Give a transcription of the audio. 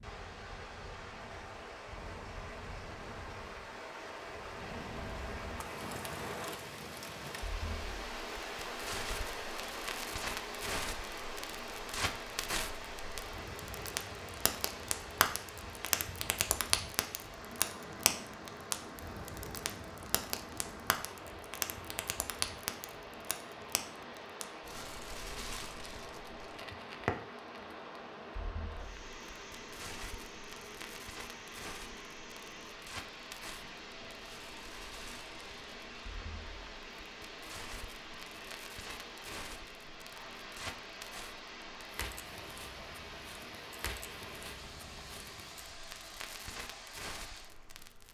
(no speech)